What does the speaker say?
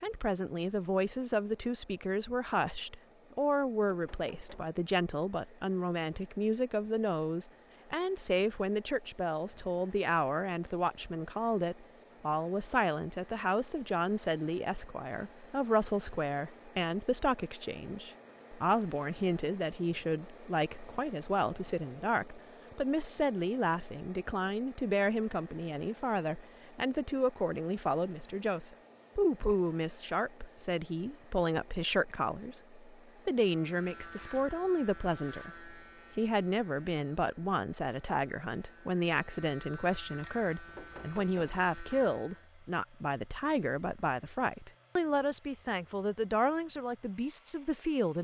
And presently the voices of the two speakers were hushed, or were replaced by the gentle but unromantic music of the nose, and save when the church bells tolled the hour and the watchman called it, all was silent at the house of John Sedley, Esquire, of Russell Square, and the Stock Exchange. Osborne hinted that he should like quite as well to sit in the dark, but Miss Sedley, laughing, declined to bear him company any farther, and the two accordingly followed Mr. Joseph. "Pooh, Miss Sharp," said he, pulling up his shirt collars. "The danger makes the sport only the pleasanter." He had never been but once at a tiger hunt, when the accident in question occurred, and when he was half killed, not by the tiger, but by the fright. "Let us be thankful that the darlings are like the beasts of the field,